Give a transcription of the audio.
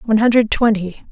120.